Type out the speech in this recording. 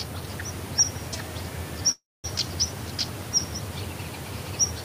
(no speech)